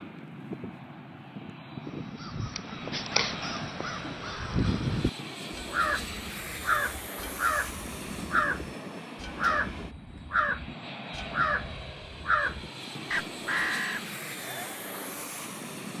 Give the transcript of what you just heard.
(no speech)